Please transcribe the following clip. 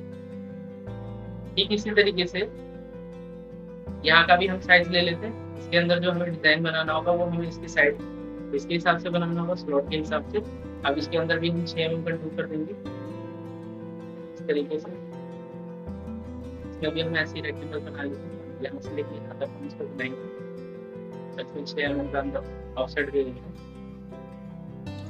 ठीक इसी तरीके से यहाँ का भी हम साइज ले लेते हैं। इसके अंदर जो हमें डिजाइन बनाना होगा वो हमें इसकी साइड इसके हिसाब से बनाना होगा, स्लॉट के हिसाब से। अब इसके अंदर भी हम 6 mm कंट्रोल कर देंगे इस तरीके से। इसमें भी हम ऐसे रेक्टेंगल बना लेते हैं, यहाँ से लेके यहाँ तक हम इसको बनाएंगे। 6 mm का अंदर ऑफसेट दे देंगे।